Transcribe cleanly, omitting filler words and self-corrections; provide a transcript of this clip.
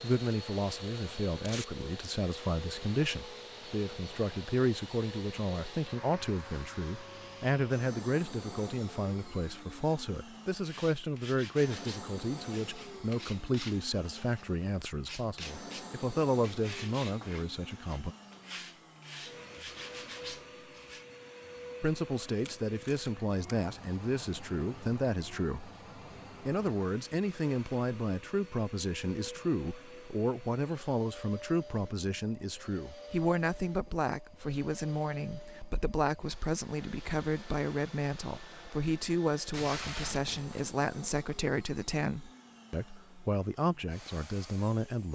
A good many philosophers have failed adequately to satisfy this condition. They have constructed theories according to which all our thinking ought to have been true, and have then had the greatest difficulty in finding a place for falsehood. This is a question of the very greatest difficulty, to which no completely satisfactory answer is possible. If Othello loves Desdemona, there is such a complex. Principle states that if this implies that, and this is true, then that is true. In other words, anything implied by a true proposition is true, or whatever follows from a true proposition is true. He wore nothing but black, for he was in mourning, but the black was presently to be covered by a red mantle, for he too was to walk in procession as Latin secretary to the 10. While the objects are Desdemona and